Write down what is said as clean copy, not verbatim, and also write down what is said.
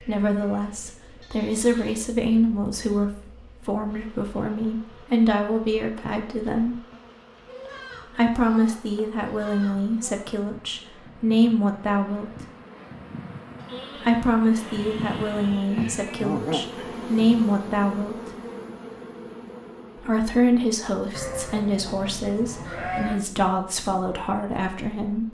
Nevertheless, there is a race of animals who were formed before me, and I will be your guide to them." "I promise thee that willingly," said Kilhuch. "Name what thou wilt." "I promise thee that willingly," said Kilhuch. "Name what thou wilt." Arthur and his hosts and his horses and his dogs followed hard after him.